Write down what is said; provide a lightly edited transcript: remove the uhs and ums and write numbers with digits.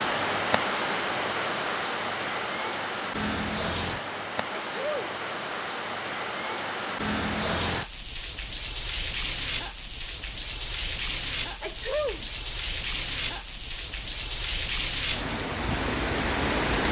(no speech)